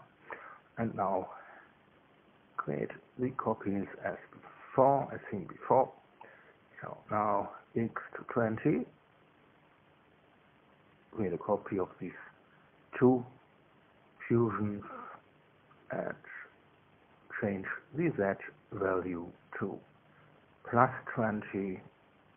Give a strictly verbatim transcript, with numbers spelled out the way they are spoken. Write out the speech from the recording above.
And now create the coordinates as before, as seen before. So now x to twenty, create a copy of these two fusions and change the z value to plus twenty